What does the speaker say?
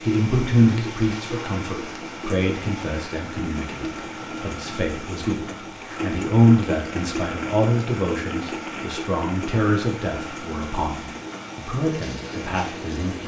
He importuned the priests for comfort, prayed, confessed, and communicated, but his faith was weak, and he owned that, in spite of all his devotions, the strong terrors of death were upon him. The poet ended to pat his inky